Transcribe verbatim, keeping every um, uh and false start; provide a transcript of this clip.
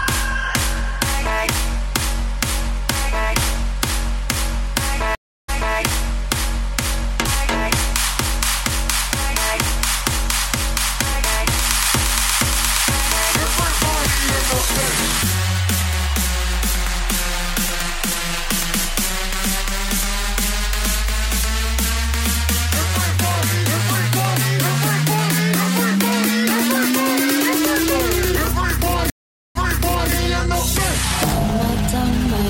(no speech)